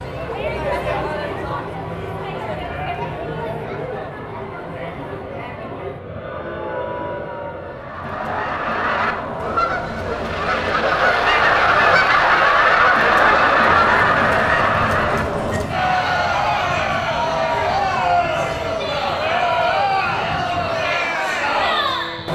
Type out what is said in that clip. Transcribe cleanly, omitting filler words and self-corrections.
(no speech)